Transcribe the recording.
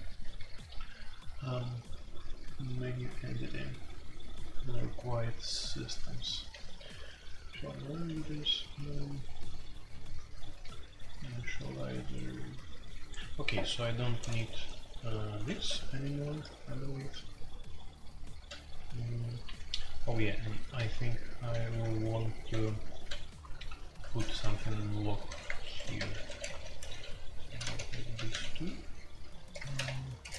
Manufacturing quiet systems. Shall riders, no. Shall rider. Okay, so I don't need this anymore, I believe. Oh yeah, and I think I will want to put something in lock here. These two.